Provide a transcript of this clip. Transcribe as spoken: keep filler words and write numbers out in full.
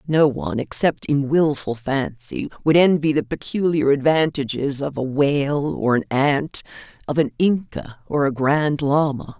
No one, except in willful fancy, would envy the peculiar advantages of a whale or an ant, of an Inca or a Grand Lama.